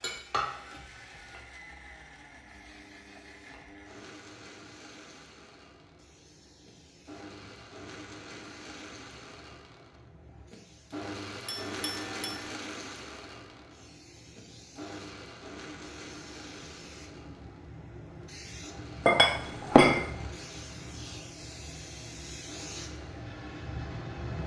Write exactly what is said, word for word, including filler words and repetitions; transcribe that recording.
(no speech)